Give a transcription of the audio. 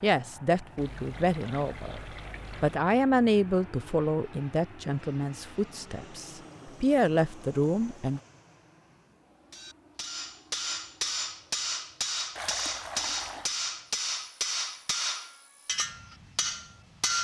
Yes, that would be very noble. But I am unable to follow in that gentleman's footsteps. Pierre left the room and